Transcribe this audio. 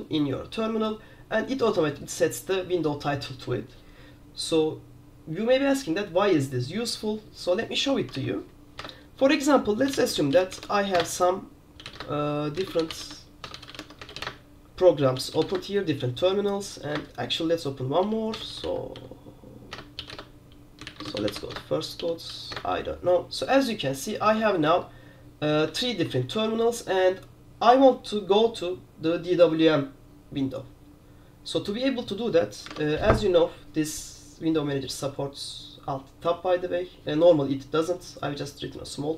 in your terminal, and it automatically sets the window title to it. So you may be asking that why is this useful? So let me show it to you. For example, let's assume that I have some different programs opened here, different terminals, and actually let's open one more. So let's go to VS Code. I don't know. So as you can see, I have now 3 different terminals, and I want to go to the DWM window. So to be able to do that, as you know, this window manager supports Alt Tab, by the way. Normally it doesn't. I've just written a small